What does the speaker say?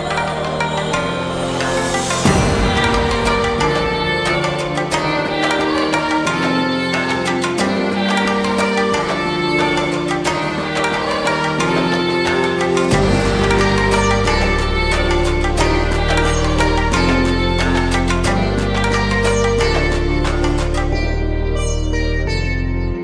(no speech)